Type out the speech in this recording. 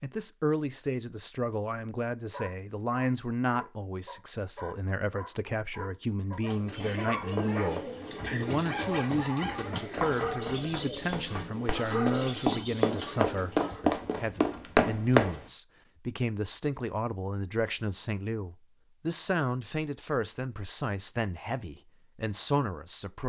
At this early stage of the struggle, I am glad to say, the Lions were not always successful in their efforts to capture a human being for their nightly meal, and 1 or 2 amusing incidents occurred to relieve the tension from which our nerves were beginning to suffer. Heavy and numerous became distinctly audible in the direction of St. Leu. This sound, faint at first, then precise, then heavy and sonorous, approached